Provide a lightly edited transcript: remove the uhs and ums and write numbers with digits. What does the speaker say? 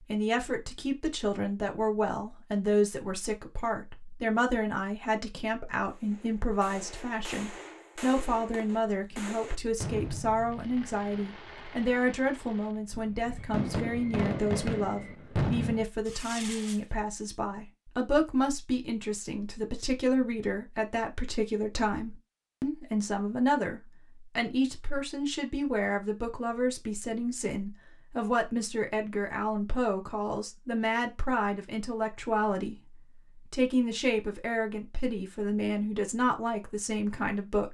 In the effort to keep the children that were well and those that were sick apart, their mother and I had to camp out in improvised fashion. No father and mother can hope to escape sorrow and anxiety, and there are dreadful moments when death comes very near those we love, even if for the time being it passes by. A book must be interesting to the particular reader at that particular time, and some of another, and each person should beware of the book lover's besetting sin, of what Mr. Edgar Allan Poe calls the mad pride of intellectuality, taking the shape of arrogant pity for the man who does not like the same kind of book.